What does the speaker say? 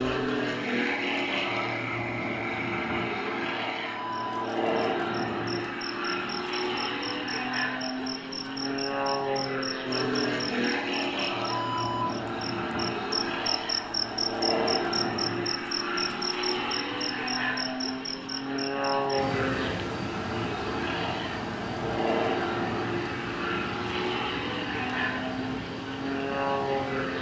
(no speech)